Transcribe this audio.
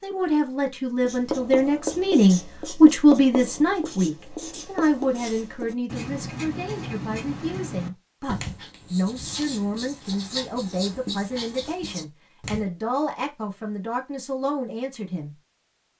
they would have let you live until their next meeting, which will be this night week, and I would have incurred neither risk nor danger by refusing. But no Sir Norman Kingsley obeyed the pleasant invitation, and a dull echo from the darkness alone answered him.